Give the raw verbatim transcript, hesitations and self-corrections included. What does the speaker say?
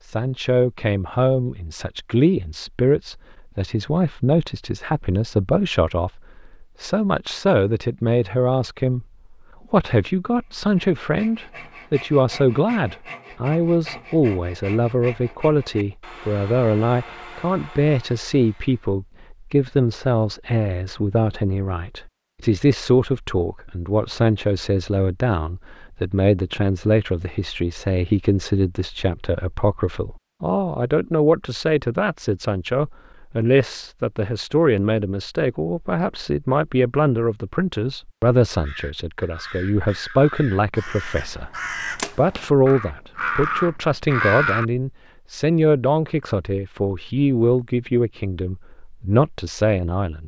Sancho came home in such glee and spirits that his wife noticed his happiness a bow shot off, so much so that it made her ask him, "What have you got, Sancho friend, that you are so glad?" "I was always a lover of equality, brother, and I can't bear to see people give themselves airs without any right." It is this sort of talk, and what Sancho says lower down, that made the translator of the history say he considered this chapter apocryphal. "Ah, I don't know what to say to that," said Sancho, "unless that the historian made a mistake, or perhaps it might be a blunder of the printers." "Brother Sancho," said Carrasco, "you have spoken like a professor. But for all that, put your trust in God and in Señor Don Quixote, for he will give you a kingdom, not to say an island."